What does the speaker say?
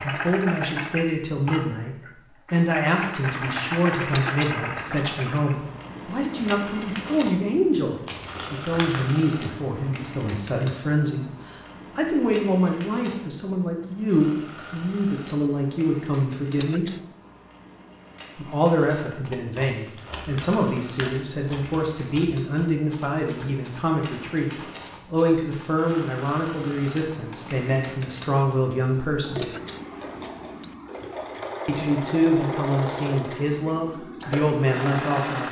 I told him I should stay there till midnight, and I asked him to be sure to come at midnight to fetch me home. Why did you not come before, you angel? She fell on her knees before him, still in sudden frenzy. I've been waiting all my life for someone like you. I knew that someone like you would come and forgive me. All their effort had been in vain, and some of these suitors had been forced to beat an undignified and even comic retreat, owing to the firm and ironical resistance they met from the strong-willed young person. Each of you two had come on the scene with his love. The old man left off